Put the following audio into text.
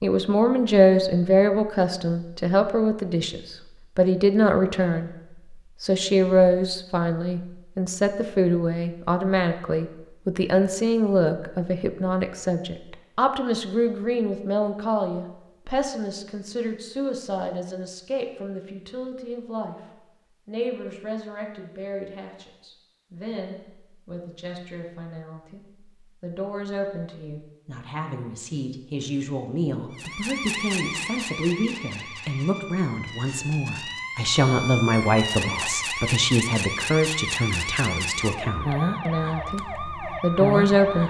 It was Mormon Joe's invariable custom to help her with the dishes, but he did not return. So she arose, finally, and set the food away, automatically, with the unseeing look of a hypnotic subject. Optimists grew green with melancholia. Pessimists considered suicide as an escape from the futility of life. Neighbors resurrected buried hatchets. Then, with a gesture of finality, the door is open to you. Not having received his usual meal, the bird became sensibly weaker and looked round once more. I shall not love my wife the less, because she has had the courage to turn her talents to account. Finality. The door is open